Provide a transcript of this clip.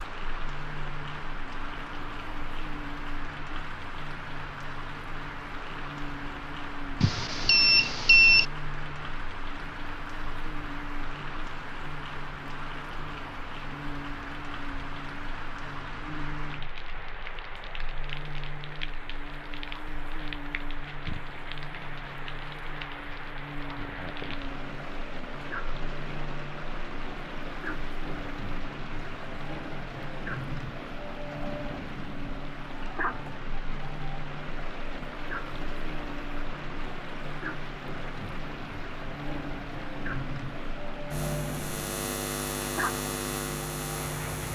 (no speech)